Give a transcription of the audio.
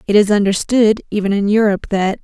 It is understood, even in Europe, that